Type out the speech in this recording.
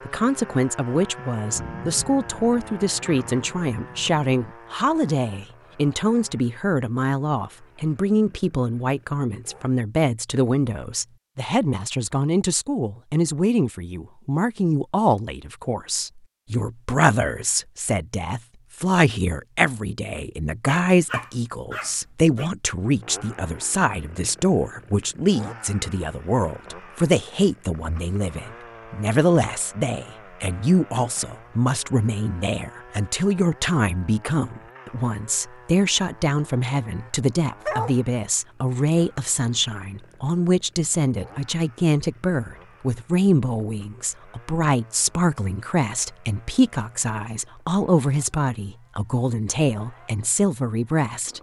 the consequence of which was the school tore through the streets in triumph, shouting, "Holiday!" in tones to be heard a mile off, and bringing people in white garments from their beds to the windows. "The headmaster's gone into school and is waiting for you, marking you all late, of course." "Your brothers," said Death, "fly here every day in the guise of eagles. They want to reach the other side of this door, which leads into the other world, for they hate the one they live in. Nevertheless, they, and you also, must remain there until your time be come." Once, there shot down from heaven to the depth of the abyss a ray of sunshine, on which descended a gigantic bird with rainbow wings, a bright, sparkling crest, and peacock's eyes all over his body, a golden tail and silvery breast.